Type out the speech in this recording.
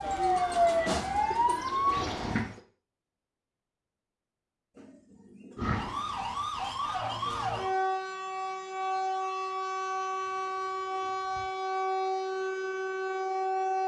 (no speech)